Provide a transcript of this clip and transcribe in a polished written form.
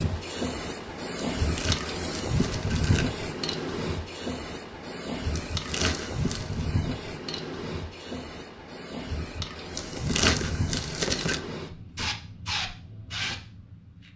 (no speech)